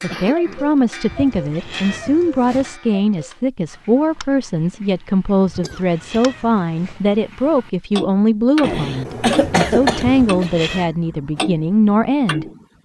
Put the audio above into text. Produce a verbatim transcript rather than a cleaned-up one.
The fairy promised to think of it, and soon brought a skein as thick as four persons, yet composed of thread so fine that it broke if you only blew upon it, and so tangled that it had neither beginning nor end.